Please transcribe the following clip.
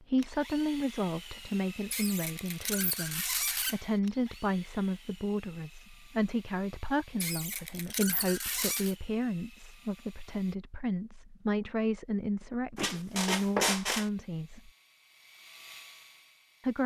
he suddenly resolved to make an inroad into England, attended by some of the borderers, and he carried Perkin along with him in hopes that the appearance of the pretended prince might raise an insurrection in the northern counties.